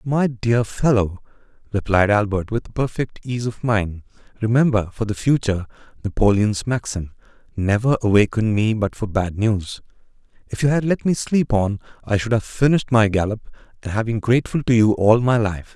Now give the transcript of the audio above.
"My dear fellow," replied Albert with perfect ease of mind, "remember for the future Napoleon's maxim, 'Never awaken me but for bad news.' If you had let me sleep on, I should have finished my gallop, and have been grateful to you all my life.